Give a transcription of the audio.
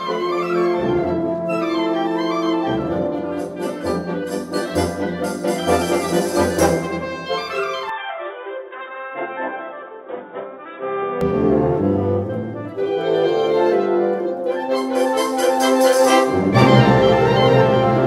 (no speech)